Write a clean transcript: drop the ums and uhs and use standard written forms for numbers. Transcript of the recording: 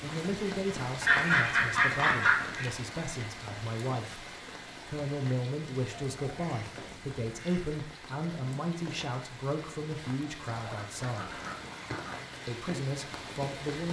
In the little gatehouse, I met Mr. Babbitt, Mrs. Bessingston, my wife. Colonel Milman wished us goodbye. The gate opened, and a mighty shout broke from the huge crowd outside. The prisoners from the